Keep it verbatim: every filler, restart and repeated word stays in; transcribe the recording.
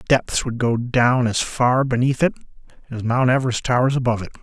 depths would go down as far beneath it as Mount Everest towers above it.